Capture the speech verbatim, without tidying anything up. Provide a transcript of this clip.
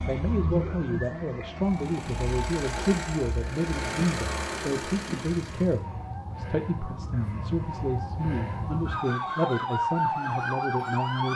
They may as well tell you that I have a strong belief that they'll reveal a good deal that nobody dreams of, so take the greatest care of it. It's tightly pressed down, the surface lay smooth, understood, leveled as some hand had leveled it long ago.